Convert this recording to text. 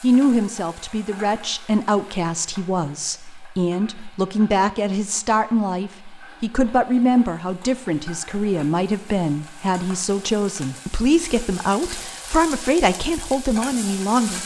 He knew himself to be the wretch and outcast he was, and, looking back at his start in life, he could but remember how different his career might have been had he so chosen. Please get them out, for I'm afraid I can't hold them on any longer.